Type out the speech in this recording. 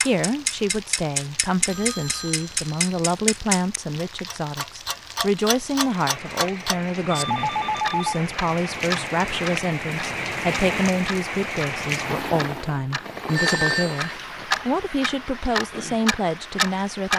Here she would stay, comforted and soothed among the lovely plants and rich exotics, rejoicing the heart of old Turner the gardener, who since Polly's first rapturous entrance had taken her into his good graces for all time, invisible hero. What if he should propose the same pledge to the Nazareth